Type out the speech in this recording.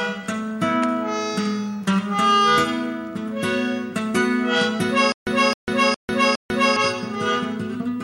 (no speech)